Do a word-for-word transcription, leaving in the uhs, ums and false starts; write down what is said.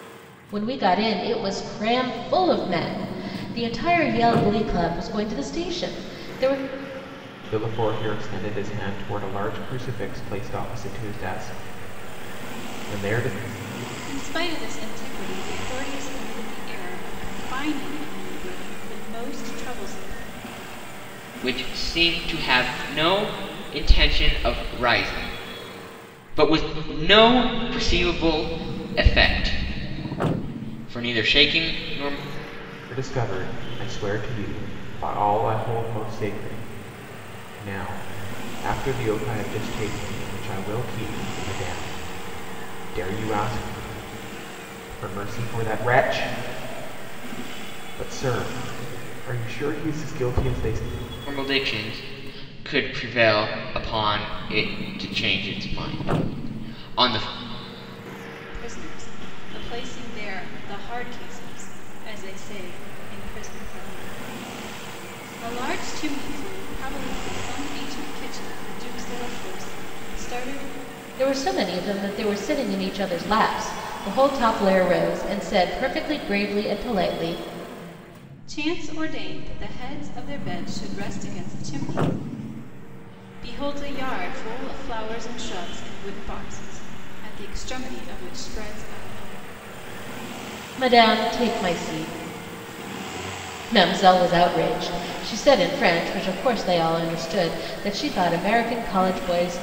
When we got in, it was crammed full of men. The entire Yale Glee Club was going to the station. There were... Villefort here extended his hand toward a large crucifix placed opposite to his desk. When there... In spite of this antiquity, the authorities under the air of confining the most troublesome, which seemed to have no intention of rising, but with no perceivable effect, for neither shaking nor... Or discovered, I swear to you, by all I hold most sacred. Now, after the oath I have just taken, which I will keep in the damned, dare you ask for mercy for that wretch? But sir, are you sure he is as guilty as they say? Formal dictions could prevail upon it to change its mind. On the prisoners, and placing there the hard cases, as they say, in prison. A large chimney flue, probably from some ancient kitchen of the Duke's Delacroix, started. There were so many of them that they were sitting in each other's laps. The whole top layer rose and said perfectly gravely and politely, Chance ordained that the heads of their beds should rest against the chimney. Behold a yard full of flowers and shrubs and wooden boxes, at the extremity of which spreads out. Madame, take my seat. Mademoiselle was outraged. She said in French, which of course they all understood, that she thought American college boys